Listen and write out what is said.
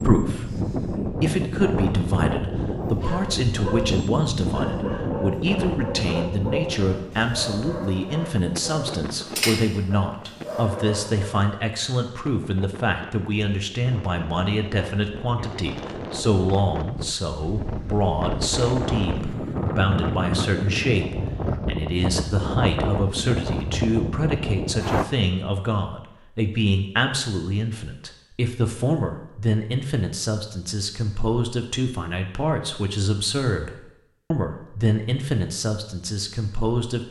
Proof. If it could be divided, the parts into which it was divided would either retain the nature of absolutely infinite substance, or they would not. Of this they find excellent proof in the fact that we understand by body a definite quantity, so long, so broad, so deep, bounded by a certain shape, and it is the height of absurdity to predicate such a thing of God, a being absolutely infinite. If the former, then infinite substance is composed of two finite parts, which is absurd. Then infinite substance is composed of